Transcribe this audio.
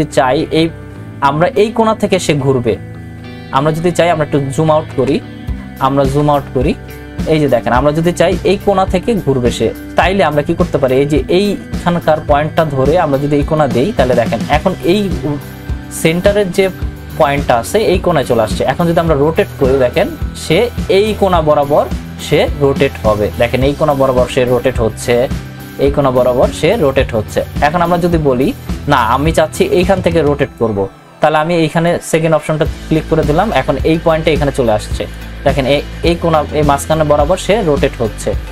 চাই এই আমরা এই কোণা থেকে সে ঘুরবে, আমরা যদি চাই আমরা একটু জুম আউট করি, আমরা জুম আউট করি, এই যে দেখেন আমরা যদি চাই এই কোণা থেকে ঘুরবে সে, তাইলে আমরা কি করতে পারি, এই যে এইখানকার পয়েন্টটা ধরে আমরা যদি এই কোণা দেই তাহলে দেখেন এখন এই সেন্টারের যে পয়েন্টটা আছে এই কোণায় চলে আসছে। এখন যদি আমরা রোটেট করি দেখেন সে এই কোণা বরাবর সে রোটেট হবে, দেখেন এই কোণা বরাবর সে রোটেট হচ্ছে, এই কোণা বরাবর সে রোটেট হচ্ছে। এখন আমরা যদি বলি না আমি চাচ্ছি এইখান থেকে রোটেট করব, তাহলে আমি এইখানে সেকেন্ড অপশনটা ক্লিক করে দিলাম, এখন এই পয়েন্টে এখানে চলে আসছে, দেখেন এই কোণা এই মাঝখানে বরাবর সে রোটেট হচ্ছে।